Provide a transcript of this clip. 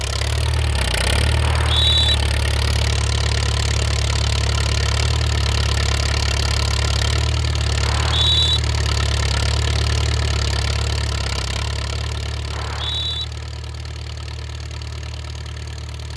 (no speech)